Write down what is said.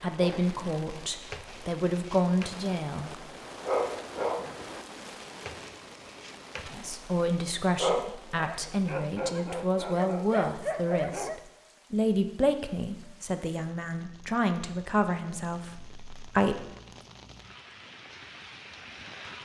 Had they been caught, they would have gone to jail. Yes, or indiscretion. At any rate, it was well worth the risk. Lady Blakeney, said the young man, trying to recover himself.